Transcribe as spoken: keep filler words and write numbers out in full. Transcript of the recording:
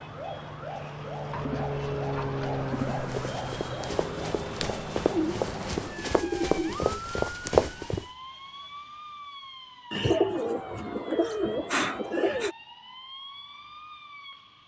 (no speech)